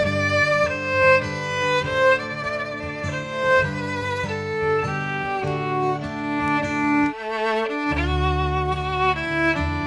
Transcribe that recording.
(no speech)